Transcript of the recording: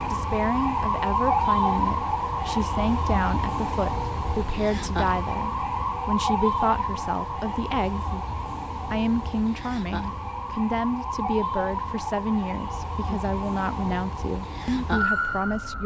Despairing of ever climbing it, she sank down at the foot, prepared to die there, when she bethought herself of the eggs. I am King Charming, condemned to be a bird for 7 years, because I will not renounce you. You have promised